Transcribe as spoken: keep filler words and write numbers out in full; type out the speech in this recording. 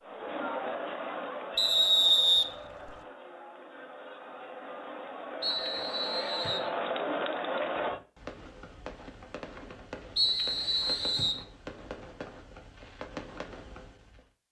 (no speech)